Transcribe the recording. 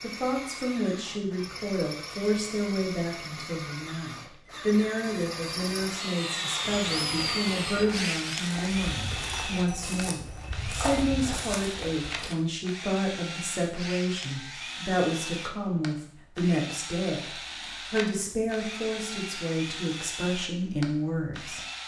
The thoughts from which she recoiled forced their way back into her mind. The narrative of the nursemaid's discovery became a burden on her mind once more. Sydney's heart ached when she thought of the separation that was to come with the next day. Her despair forced its way to expression in words.